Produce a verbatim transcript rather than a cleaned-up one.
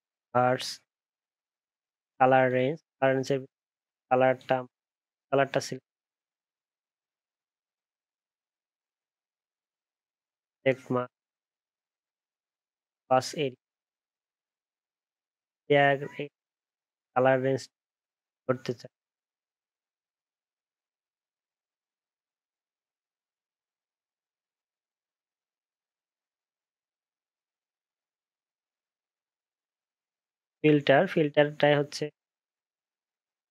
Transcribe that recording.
Hertz, colour range, colour রেঞ্জের কালারটা কালারটা select mark pass area colour range করতে চাই। ফিল্টার ফিল্টারটাই হচ্ছে